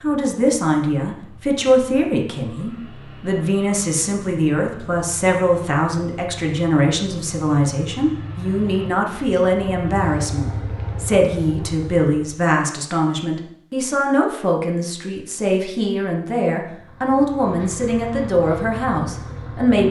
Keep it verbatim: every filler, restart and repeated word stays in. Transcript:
How does this idea fit your theory, Kimmy? That Venus is simply the Earth plus several thousand extra generations of civilization? You need not feel any embarrassment, said he to Billy's vast astonishment. He saw no folk in the street save here and there an old woman sitting at the door of her house, and maybe